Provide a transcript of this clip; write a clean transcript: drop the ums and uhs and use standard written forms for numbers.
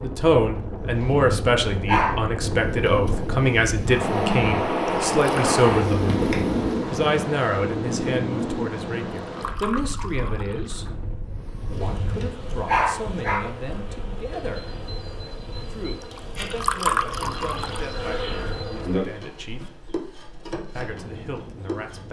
The tone, and more especially the unexpected oath, coming as it did from Cain, slightly sobered them. His eyes narrowed and his hand moved toward his rapier. The mystery of it is, what could have brought so many of them together? True. The best men have been done to death by the bandit chief. Dagger to the hilt and the rat's back.